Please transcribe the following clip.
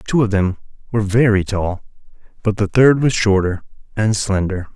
2 of them were very tall, but the third was shorter and slender.